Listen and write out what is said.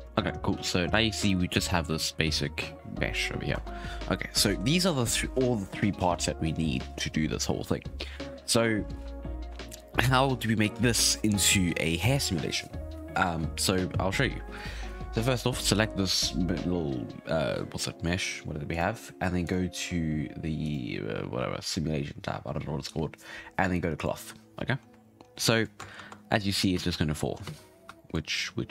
Okay, cool. So now you see we just have this basic mesh over here. Okay, so these are all the three parts that we need to do this whole thing. So how do we make this into a hair simulation? So I'll show you. So first off, select this little mesh, what did we have, and then go to the whatever simulation tab, I don't know what it's called, and then go to cloth. Okay, so as you see, it's just going to fall, which